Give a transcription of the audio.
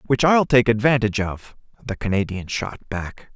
which I'll take advantage of," the Canadian shot back.